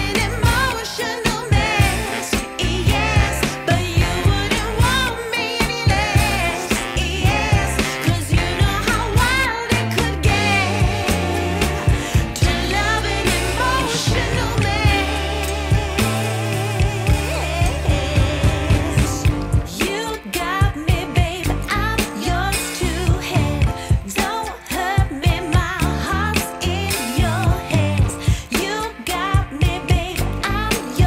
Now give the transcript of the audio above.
(no speech)